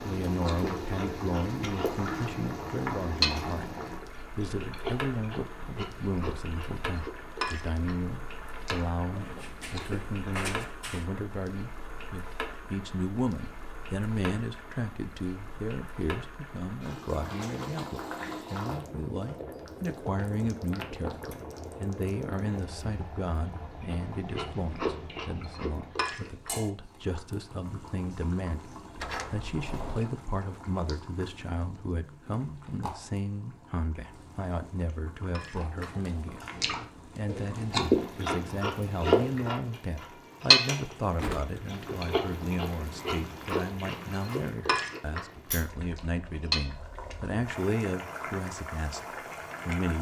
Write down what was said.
Leonora with panic blowing and with compassion very large in my heart. Visited every one of the rooms in the hotel. The dining room, the lounge, the drinking room, the winter garden. With each new woman that a man is attracted to, there appears to become a broadening of the outlook, and new light, and acquiring of new territory. And they are in the sight of God, and it is Florence, said the salon, with the cold justice of the thing demanded, that she should play the part of mother to this child who had come from the same convent. I ought never to have brought her from India. And that indeed is exactly how Leonora looked at it. I had never thought about it until I heard Leonora state that I might now marry her, asked apparently of nitrate of ink, but actually of prussic acid. For many